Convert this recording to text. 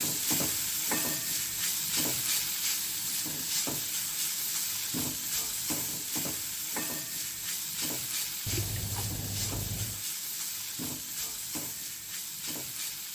(no speech)